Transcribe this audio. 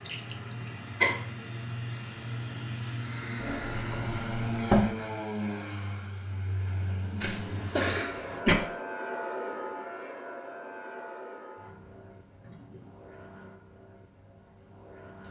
(no speech)